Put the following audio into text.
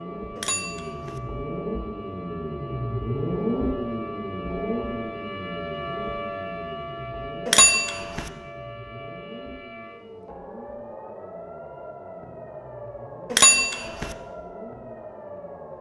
(no speech)